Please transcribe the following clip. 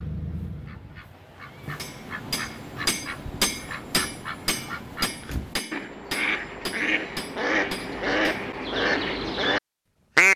(no speech)